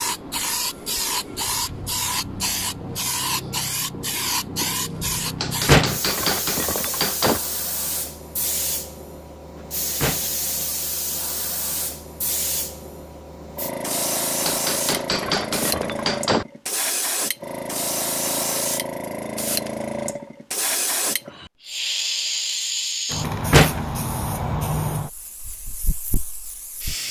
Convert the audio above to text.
(no speech)